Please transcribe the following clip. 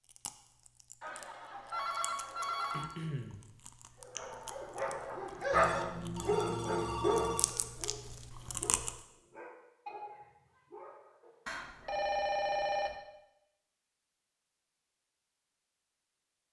(no speech)